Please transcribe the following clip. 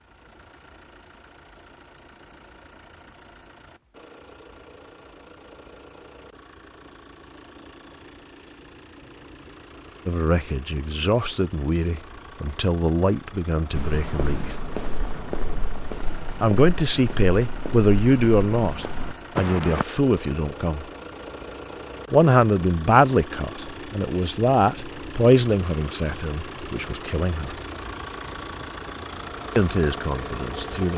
of wreckage, exhausted and weary, until the light began to break in the east. I'm going to see Paley, whether you do or not, and you'll be a fool if you don't come. One hand had been badly cut, and it was that, poisoning having set in, which was killing her. Into his confidence through the